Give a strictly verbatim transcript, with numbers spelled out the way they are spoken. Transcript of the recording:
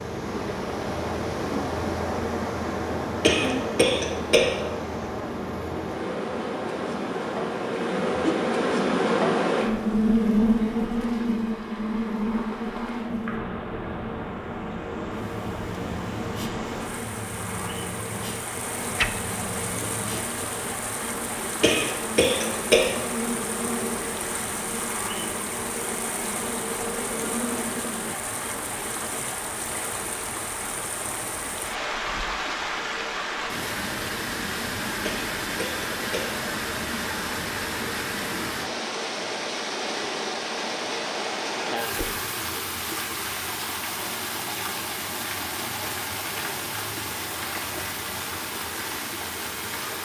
(no speech)